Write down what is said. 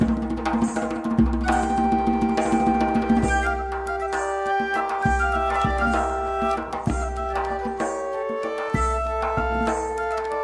(no speech)